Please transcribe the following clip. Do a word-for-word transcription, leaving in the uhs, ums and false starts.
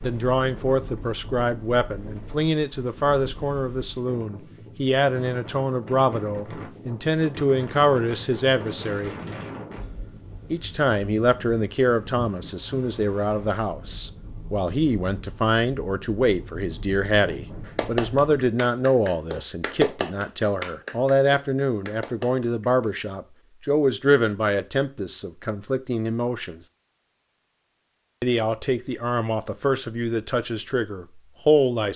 Then drawing forth the proscribed weapon and flinging it to the farthest corner of the saloon, he added in a tone of bravado, intended to encowardice his adversary: "Each time he left her in the care of Thomas as soon as they were out of the house, while he went to find or to wait for his dear Hattie." But his mother did not know all this, and Kit did not tell her. All that afternoon, after going to the barber shop, Joe was driven by a tempest of conflicting emotions. "I'll take the arm off the first of you that touches trigger. Hold, I